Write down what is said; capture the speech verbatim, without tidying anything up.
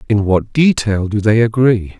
In what detail do they agree?